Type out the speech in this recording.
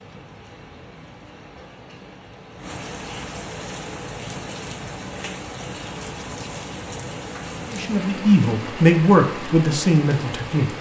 Of evil may work with the same mental technique.